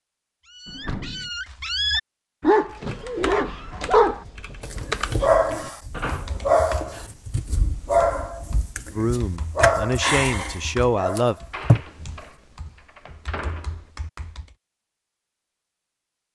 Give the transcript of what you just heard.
Groom, unashamed to show our love.